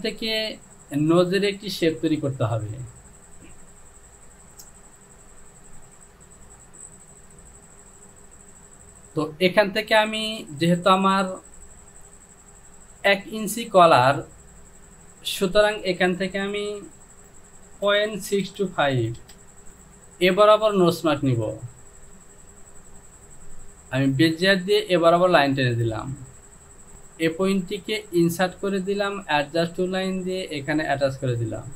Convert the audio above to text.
থেকে নোজের একটি শেপ তৈরি করতে হবে। তো এখান থেকে আমি যেহেতু আমার 1 ইঞ্চি কলার, সুতরাং এখান থেকে আমি 0.625 এ বরাবর নোজ মার্ক নিব। আমি বেজিয়ার দিয়ে এ বরাবর লাইন টেনে দিলাম, এ পয়েন্টটিকে ইনসার্ট করে দিলাম, অ্যাডজাস্ট টু লাইন দিয়ে এখানে অ্যাটাচ করে দিলাম।